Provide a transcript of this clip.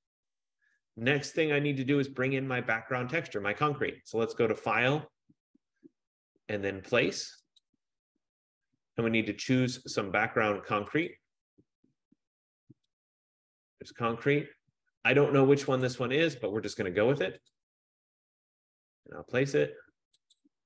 Next thing I need to do is bring in my background texture, my concrete. So let's go to File and then Place. And we need to choose some background concrete. There's concrete. I don't know which one this one is, but we're just going to go with it. And I'll place it.